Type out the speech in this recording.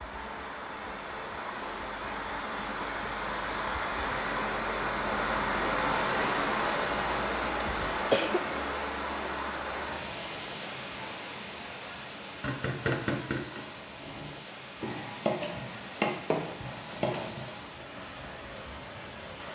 (no speech)